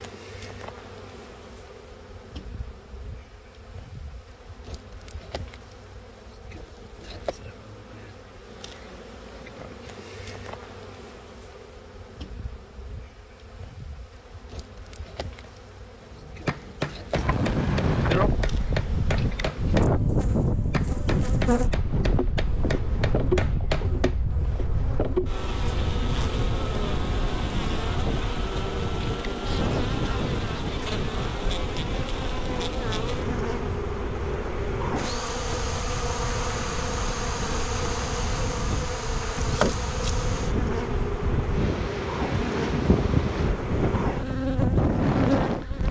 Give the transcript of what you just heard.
(no speech)